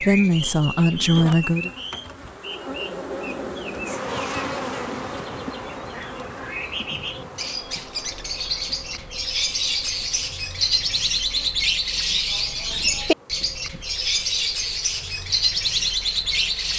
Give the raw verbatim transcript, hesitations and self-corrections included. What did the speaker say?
Then they saw Aunt Joanna go to